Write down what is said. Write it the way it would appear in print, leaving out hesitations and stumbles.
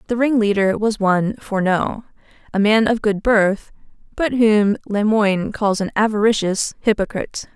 The ringleader was one Fourneau, a man of good birth, but whom Le Moyne calls an avaricious hypocrite.